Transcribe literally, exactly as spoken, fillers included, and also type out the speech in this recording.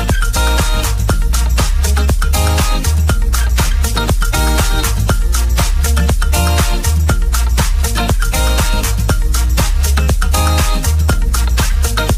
(no speech)